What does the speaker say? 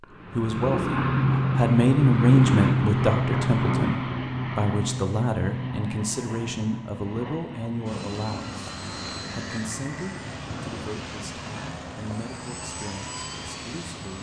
who was wealthy, had made an arrangement with Dr. Templeton, by which the latter, in consideration of a liberal annual allowance, had consented to devote his time and medical experience exclusively